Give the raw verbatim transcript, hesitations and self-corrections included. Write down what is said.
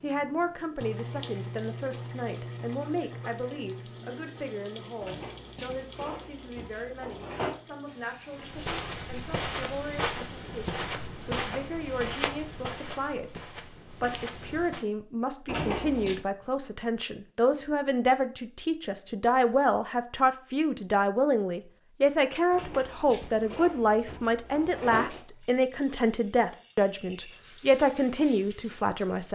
He had more company the second than the first night, and will make, I believe, a good figure in the whole, though his faults seem to be very many, some of natural wickedness, and some chivalrous affectation. With vigour your genius will supply it, but its purity must be continued by close attention. Those who have endeavoured to teach us to die well have taught few to die willingly. Yet I cannot but hope that a good life might end at last in a contented death. Judgment. Yet I continue to flatter myself.